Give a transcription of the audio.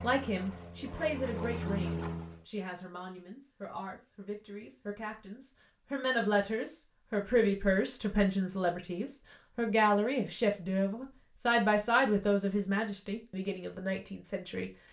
Like him, she plays at a great range. She has her monuments, her arts, her victories, her captains, her men of letters, her privy purse to pension celebrities, her gallery of chefs d'oeuvre, side by side with those of his Majesty, beginning of the 19th century.